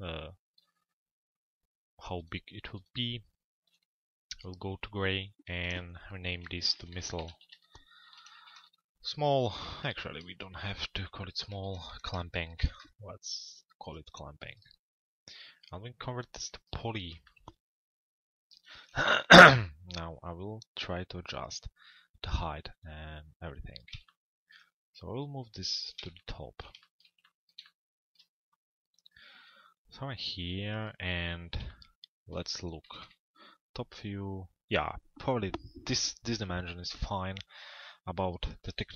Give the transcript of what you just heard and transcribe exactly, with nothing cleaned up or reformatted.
uh, how big it will be. We'll go to gray and rename this to missile. Small. Actually, we don't have to call it small. Clamping. Let's call it clamping. I'm going to convert this to poly. Now I will try to adjust the height and everything. So I will move this to the top. So here, and let's look. Top view. Yeah, probably this this dimension is fine. About the technology.